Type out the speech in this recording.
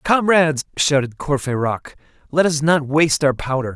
"Comrades," shouted Courfeyrac, "let us not waste our powder.